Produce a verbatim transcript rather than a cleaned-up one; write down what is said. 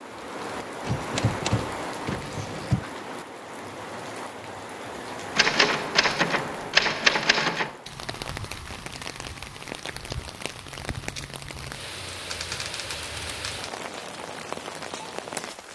(no speech)